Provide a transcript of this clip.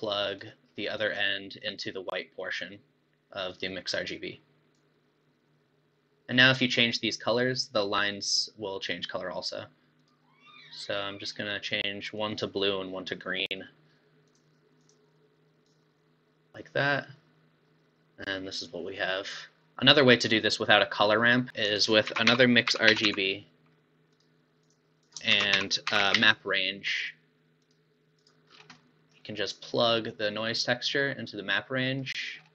plug the other end into the white portion of the MixRGB. And now if you change these colors, the lines will change color also. So I'm just going to change one to blue and one to green, like that. And this is what we have. Another way to do this without a color ramp is with another MixRGB and map range. You can just plug the noise texture into the map range